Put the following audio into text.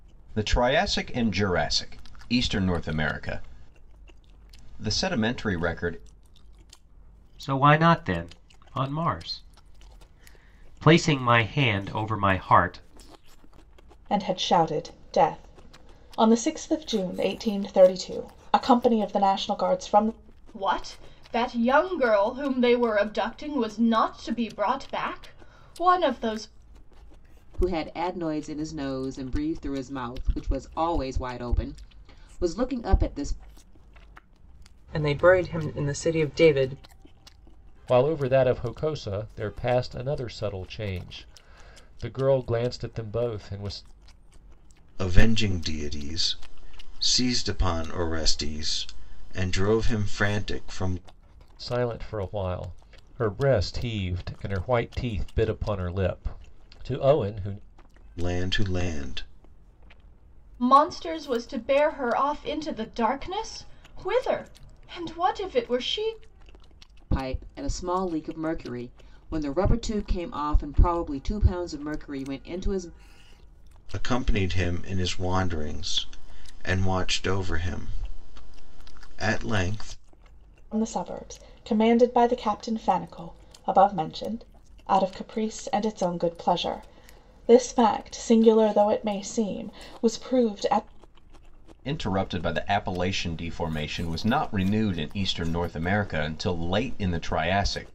The Triassic and Jurassic, Eastern North America. The sedimentary record. So why not then, on Mars? Placing my hand over my heart, and had shouted, "Death." On the 6th of June, 1832, a company of the National Guards from... What? That young girl whom they were abducting was not to be brought back? One of those... who had adenoids in his nose and breathed through his mouth, which was always wide open, was looking up at this... And they buried him in the city of David. While over that of Hokosa there passed another subtle change. The girl glanced at them both and was... Avenging deities seized upon Orestes and drove him frantic from... Silent for a while. Her breast heaved and her white teeth bit upon her lip. To Owen, who... Land to land. Monsters was to bear her off into the darkness? Whither? And what if it were she? Pipe and a small leak of mercury. When the rubber tube came off and probably 2 pounds of mercury went into his... Accompanied him in his wanderings and watched over him. At length... From the suburbs, commanded by the Captain Fanical, above mentioned, out of caprice and its own good pleasure. This fact, singular though it may seem, was proved at... Interrupted by the Appalachian deformation, was not renewed in eastern North America until late in the Triassic.